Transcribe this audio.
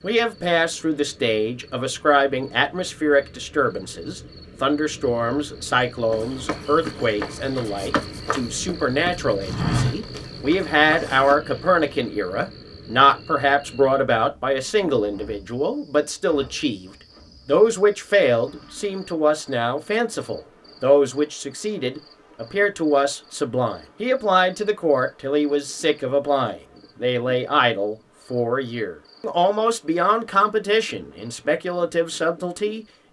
We have passed through the stage of ascribing atmospheric disturbances, thunderstorms, cyclones, earthquakes, and the like, to supernatural agency. We have had our Copernican era, not perhaps brought about by a single individual, but still achieved. Those which failed seem to us now fanciful. Those which succeeded appear to us sublime. He applied to the court till he was sick of applying. They lay idle 4 years. Almost beyond competition in speculative subtlety,